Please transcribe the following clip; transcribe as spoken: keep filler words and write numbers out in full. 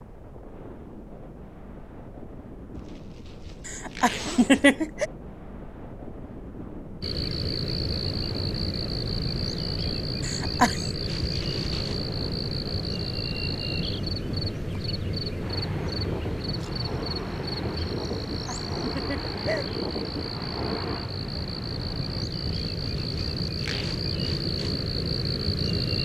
(no speech)